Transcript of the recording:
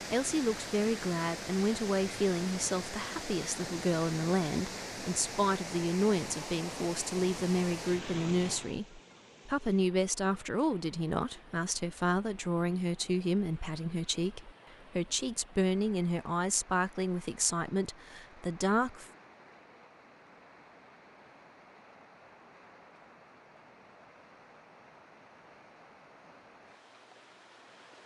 Elsie looked very glad and went away feeling herself the happiest little girl in the land, in spite of the annoyance of being forced to leave the merry group in the nursery. "Papa knew best after all, did he not?" asked her father, drawing her to him and patting her cheek. Her cheeks burning and her eyes sparkling with excitement, the dark